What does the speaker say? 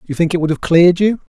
You think it would have cleared you?